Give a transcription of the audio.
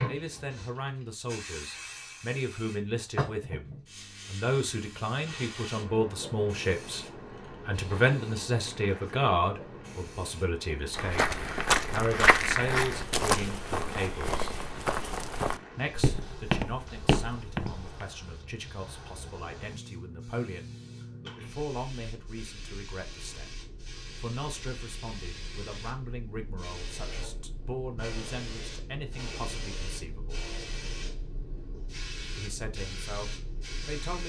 Davis then harangued the soldiers, many of whom enlisted with him, and those who declined he put on board the small ships, and to prevent the necessity of a guard, or the possibility of escape, carried up the sails, rigging, and cables. Next, the chinovniks sounded him on the question of Chichikov's possible identity with Napoleon, but before long they had reason to regret the step, for Nozdrev responded with a rambling rigmarole such as bore no resemblance to anything possibly conceivable. He said to himself, "They told me